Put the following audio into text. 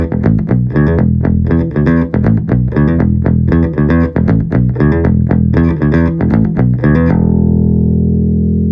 (no speech)